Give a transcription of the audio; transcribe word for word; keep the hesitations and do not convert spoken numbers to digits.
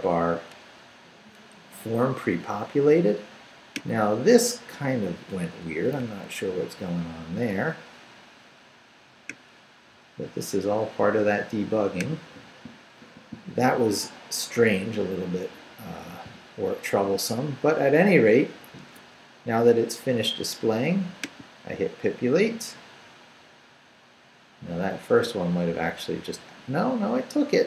our form pre-populated. Now this kind of went weird. I'm not sure what's going on there. But this is all part of that debugging. That was strange, a little bit uh, or troublesome. But at any rate, now that it's finished displaying, I hit Pipulate. Now that first one might have actually just, no, no, it took it.